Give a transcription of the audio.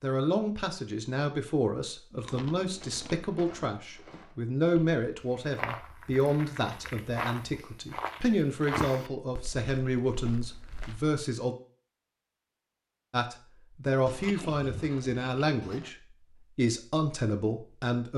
There are long passages now before us of the most despicable trash, with no merit whatever beyond that of their antiquity. Opinion, for example, of Sir Henry Wotton's Verses of that there are few finer things in our language is untenable and